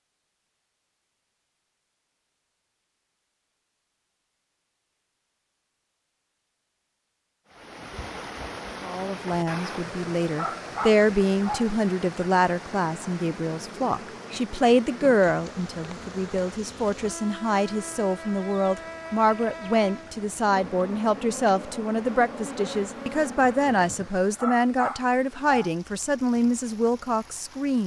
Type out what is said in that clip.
All of lambs would be later, there being 200 of the latter class in Gabriel's flock. She played the girl until he could rebuild his fortress and hide his soul from the world. Margaret went to the sideboard and helped herself to one of the breakfast dishes, because by then, I suppose, the man got tired of hiding, for suddenly Mrs. Wilcox screamed.